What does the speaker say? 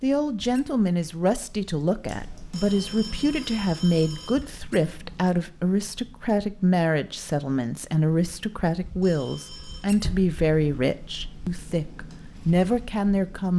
The old gentleman is rusty to look at, but is reputed to have made good thrift out of aristocratic marriage settlements and aristocratic wills, and to be very rich. Too thick. Never can there come